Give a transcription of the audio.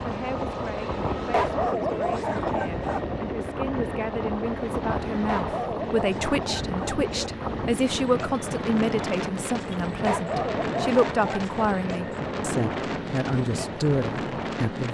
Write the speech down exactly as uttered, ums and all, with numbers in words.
Her hair was grey, her face was as grey as her hair, and her skin was gathered in wrinkles about her mouth, where they twitched and twitched, as if she were constantly meditating something unpleasant. She looked up inquiringly. Said that understood at the